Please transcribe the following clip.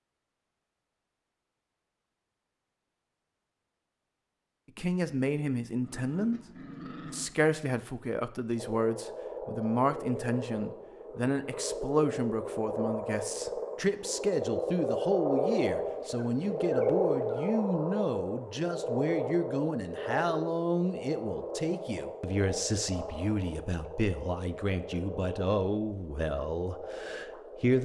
The king has made him his intendant? Scarcely had Fouquet uttered these words with a marked intention, then an explosion broke forth among the guests. Trip's scheduled through the whole year, so when you get aboard, you know just where you're going and how long it will take you. If you're a sissy beauty about Bill, I grant you, but oh well. Here